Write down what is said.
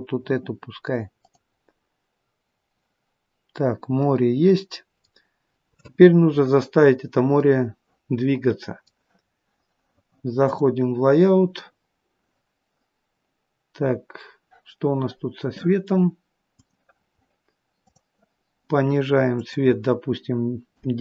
Вот эту пускай. Так, море есть. Теперь нужно заставить это море двигаться. Заходим в layout. Так, что у нас тут со светом? Понижаем свет, допустим,